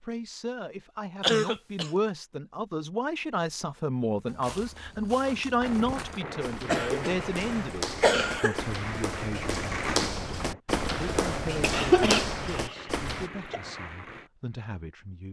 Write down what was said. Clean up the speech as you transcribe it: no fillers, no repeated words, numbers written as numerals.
Pray, sir, if I have not been worse than others, why should I suffer more than others? And why should I not be turned away? There's an end of it. Than to have it from you.